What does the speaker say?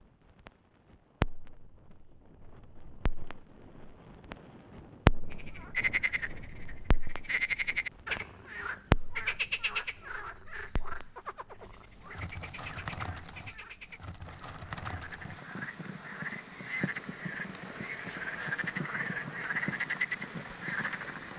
(no speech)